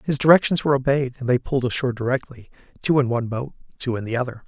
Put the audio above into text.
His directions were obeyed, and they pulled ashore directly, 2 in one boat, 2 in the other.